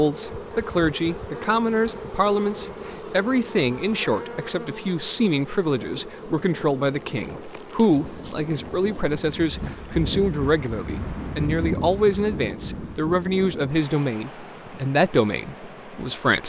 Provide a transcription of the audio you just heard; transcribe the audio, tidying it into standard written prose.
the clergy, the commoners, the parliaments, everything, in short, except a few seeming privileges, were controlled by the king, who, like his early predecessors, consumed regularly, and nearly always in advance, the revenues of his domain, and that domain was France.